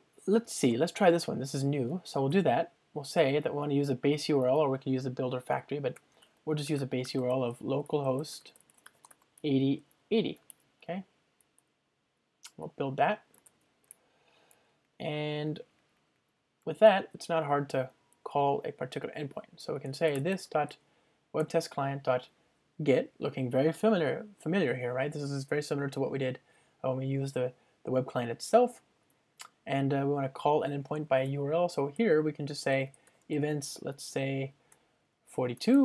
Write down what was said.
let's see, let's try this one. This is new, so we'll do that. We'll say that we want to use a base URL, or we can use the builder factory, but we'll just use a base URL of localhost 8080. Okay, we'll build that, and with that, it's not hard to call a particular endpoint. So we can say this.webtestclient.get, looking very familiar here, right? This is very similar to what we did when we used the web client itself. And we want to call an endpoint by a URL. So here we can just say events, let's say 42.